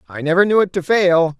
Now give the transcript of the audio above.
I never knew it to fail.